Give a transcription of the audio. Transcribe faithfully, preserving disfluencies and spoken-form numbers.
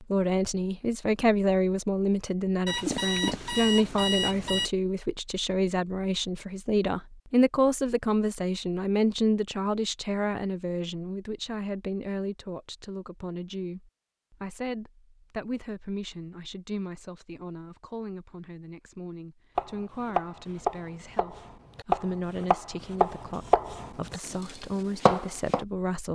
Lord Antony. His vocabulary was more limited than that of his friend. He could only find an oath or two with which to show his admiration for his leader. In the course of the conversation, I mentioned the childish terror and aversion with which I had been early taught to look upon a Jew. I said that with her permission I should do myself the honour of calling upon her the next morning to inquire after Miss Berry's health, of the monotonous ticking of the clock, of the soft, almost imperceptible rustle